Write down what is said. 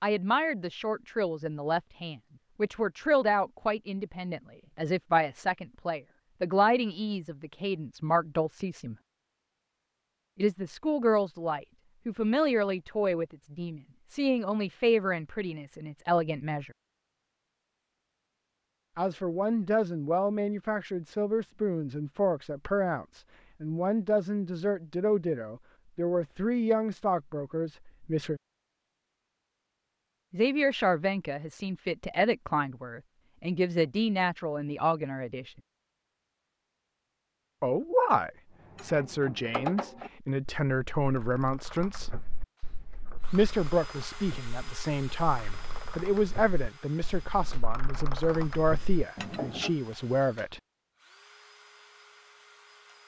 I admired the short trills in the left hand, which were trilled out quite independently, as if by a second player. The gliding ease of the cadence marked dolcissimo. It is the schoolgirl's delight, who familiarly toy with its demon, seeing only favor and prettiness in its elegant measure. As for 12 well-manufactured silver spoons and forks at per ounce, and 12 dessert ditto, there were 3 young stockbrokers, Mr. Xavier Charvenka has seen fit to edit Klindworth, and gives a D natural in the Augener edition. "Oh, why?" said Sir James, in a tender tone of remonstrance. Mr. Brooke was speaking at the same time, but it was evident that Mr. Casaubon was observing Dorothea, and she was aware of it.